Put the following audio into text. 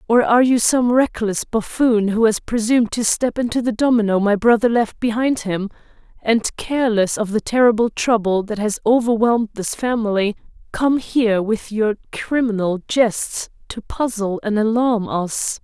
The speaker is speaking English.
Or are you some reckless buffoon who has presumed to step into the domino my brother left behind him, and careless of the terrible trouble that has overwhelmed this family, come here with your criminal jests to puzzle and alarm us?